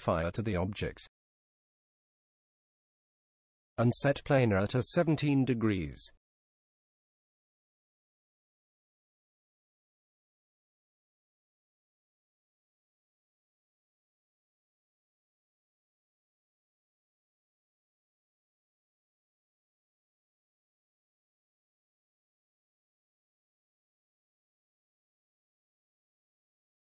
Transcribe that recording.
fire to the object. Unset planar at a 17 degrees.